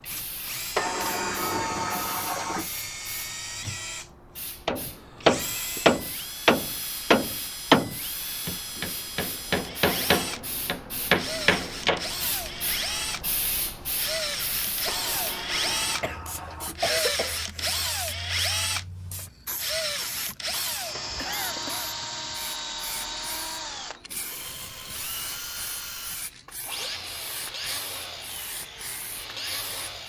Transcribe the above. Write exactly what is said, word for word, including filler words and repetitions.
(no speech)